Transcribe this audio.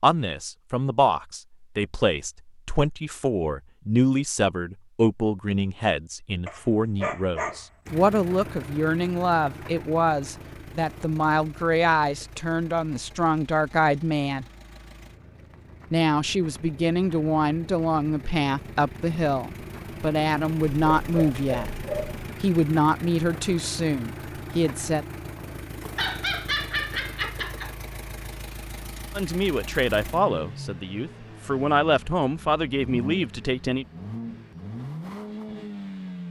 On this, from the box, they placed 24 newly severed opal grinning heads in 4 neat rows. What a look of yearning love it was that the mild gray eyes turned on the strong dark-eyed man. Now she was beginning to wind along the path up the hill, but Adam would not move yet. He would not meet her too soon. He had said, "Unto me what trade I follow," said the youth, "for when I left home, father gave me leave to take to any..."